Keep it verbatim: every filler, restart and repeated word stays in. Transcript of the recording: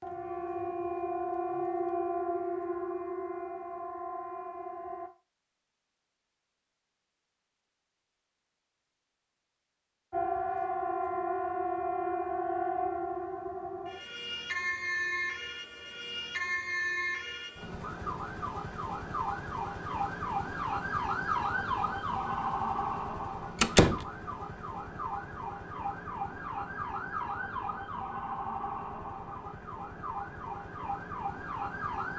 (no speech)